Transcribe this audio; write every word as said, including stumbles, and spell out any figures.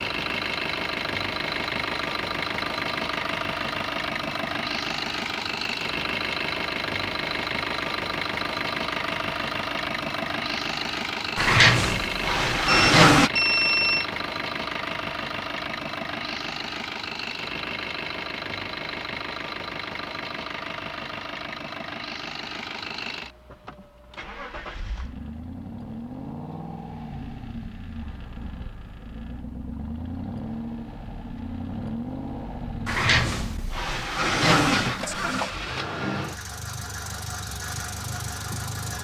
(no speech)